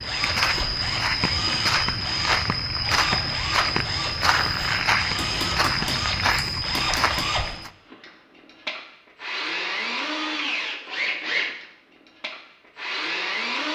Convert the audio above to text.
(no speech)